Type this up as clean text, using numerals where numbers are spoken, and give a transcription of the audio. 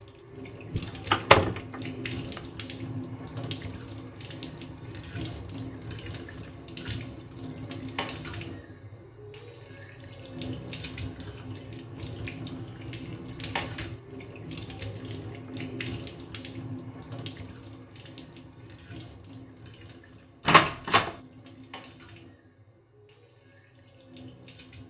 (no speech)